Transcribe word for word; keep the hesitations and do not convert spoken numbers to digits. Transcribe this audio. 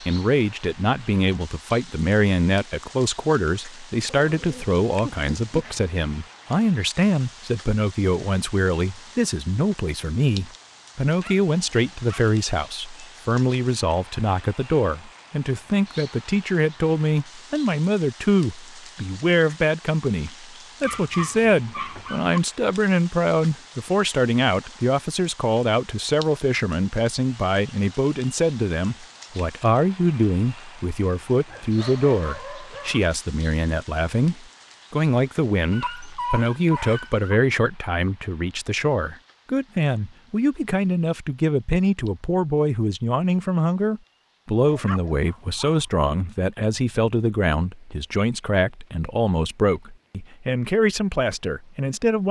Enraged at not being able to fight the marionette at close quarters, they started to throw all kinds of books at him. "I understand," said Pinocchio at once wearily. "This is no place for me." Pinocchio went straight to the fairy's house, firmly resolved to knock at the door. "And to think that the teacher had told me, and my mother too, beware of bad company. That's what she said. But I'm stubborn and proud." Before starting out, the officers called out to several fishermen passing by in a boat and said to them, "What are you doing with your foot through the door?" she asked the marionette, laughing. Going like the wind, Pinocchio took but a very short time to reach the shore. "Good man, will you be kind enough to give a penny to a poor boy who is yawning from hunger?" The blow from the wave was so strong that as he fell to the ground, his joints cracked and almost broke. "And carry some plaster, and instead of